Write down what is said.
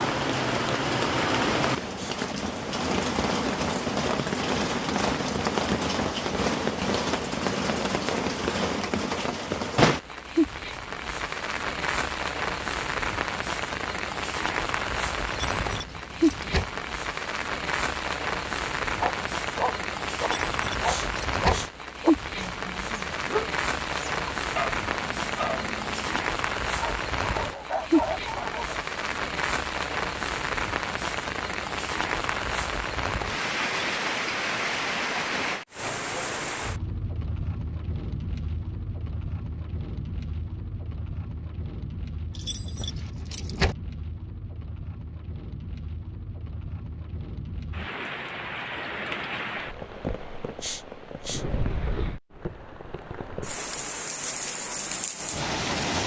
(no speech)